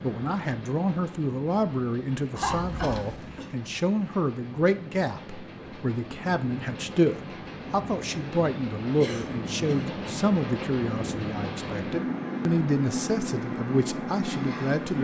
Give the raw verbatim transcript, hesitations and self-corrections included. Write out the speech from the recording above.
But when I had drawn her through the library into the side hall and shown her the great gap where the cabinet had stood, I thought she brightened a little and showed some of the curiosity I expected, the necessity of which I should be glad to